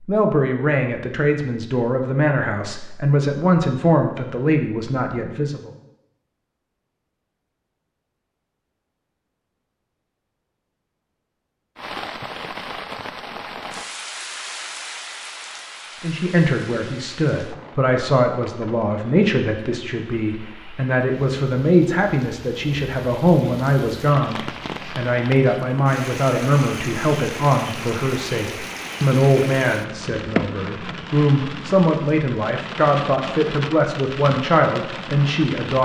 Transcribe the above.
Melbury rang at the tradesman's door of the manor house, and was at once informed that the lady was not yet visible. And she entered where he stood, but I saw it was the law of nature that this should be, and that it was for the maid's happiness that she should have a home when I was gone, and I made up my mind without a murmur to help it on for her sake. "I'm an old man," said Melbury, "whom, somewhat late in life, God thought fit to bless with one child, and she a daughter.